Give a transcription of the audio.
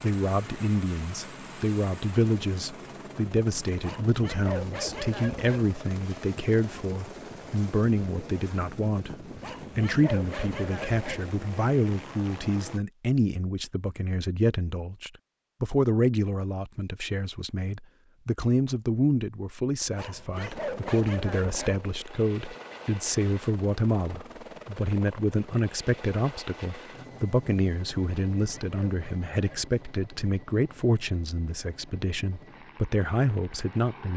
They robbed Indians. They robbed villages. They devastated little towns, taking everything that they cared for and burning what they did not want, and treating the people they captured with viler cruelties than any in which the buccaneers had yet indulged. Before the regular allotment of shares was made, the claims of the wounded were fully satisfied according to their established code, and sailed for Guatemala. But he met with an unexpected obstacle. The buccaneers who had enlisted under him had expected to make great fortunes in this expedition, but their high hopes had not been